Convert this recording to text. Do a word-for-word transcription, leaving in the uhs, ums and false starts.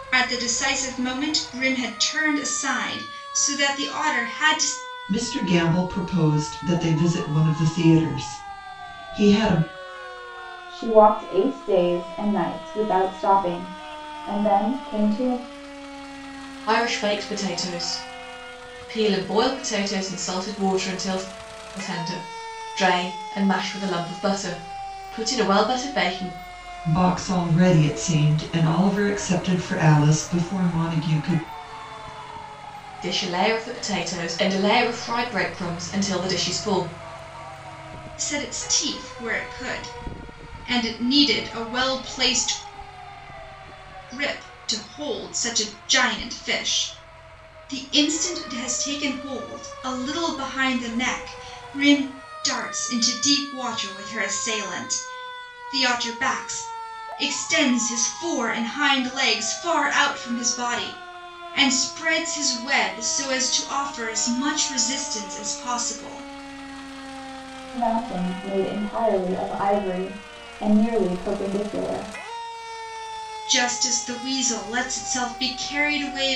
At the decisive moment, Grim had turned aside, so that the otter had to... Mister Gamble proposed that they visit one of the theaters. He had a... She walked eight days and nights without stopping, and then came to... Irish baked potatoes. Peel and boil potatoes in salted water until tender. Drain and mash with a lump of butter. Put in a well-buttered baking box all ready, it seemed, and Oliver accepted for Alice before Montague could... Dish a layer of the potatoes and a layer of fried breadcrumbs until the dish is full. Set its teeth where it could, and it needed a well-placed grip to hold such a giant fish. The instant it has taken hold, a little behind the neck, Grim darts into deep water with her assailant. The otter backs, extends his fore and hind legs far out from his body, and spreads his web so as to offer as much resistance as possible. The mountain made entirely of ivory and nearly perpendicular. Just as the weasel lets itself be carried away